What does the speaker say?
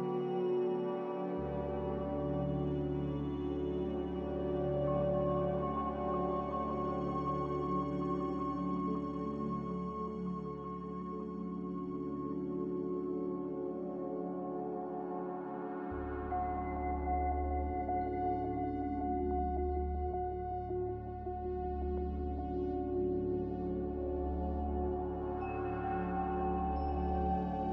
(no speech)